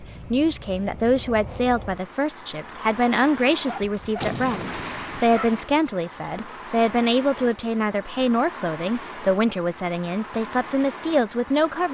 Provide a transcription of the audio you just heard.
news came that those who had sailed by the first ships had been ungraciously received at Brest. They had been scantily fed, they had been able to obtain neither pay nor clothing, though winter was setting in, they slept in the fields with no covering.